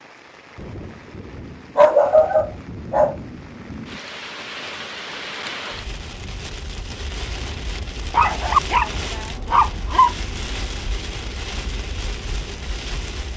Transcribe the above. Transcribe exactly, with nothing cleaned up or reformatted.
(no speech)